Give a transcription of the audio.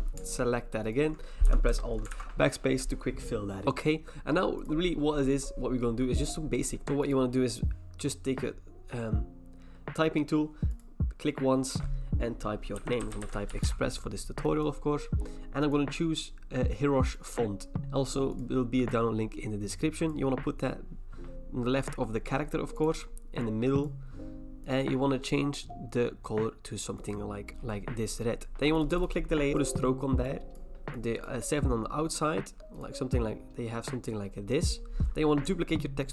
select that again and press Alt backspace to quick fill that in. Okay, and now really what we're going to do is just some basic. So what you want to do is just take a typing tool, click once and type your name. I'm going to type Express for this tutorial, of course, and I'm going to choose Hirosh font. Also will be a download link in the description. You want to put that on the left of the character, of course, in the middle, and you want to change the color to something like this red. Then you want to double click the layer, put a stroke on there, the 7 on the outside, like something like they have something like this. Then you want to duplicate your text